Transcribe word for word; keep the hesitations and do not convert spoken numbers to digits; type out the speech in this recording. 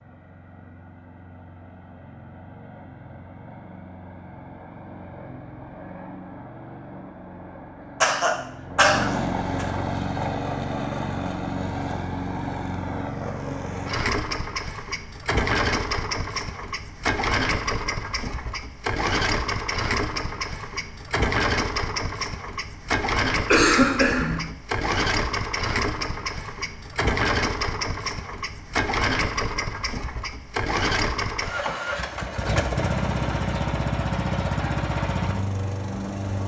(no speech)